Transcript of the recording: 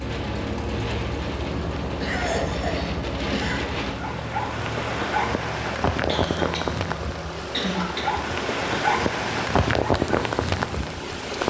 (no speech)